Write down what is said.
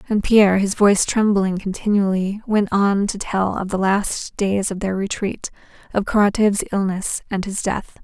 And Pierre, his voice trembling continually, went on to tell of the last days of their retreat, of Karatáev's illness and his death.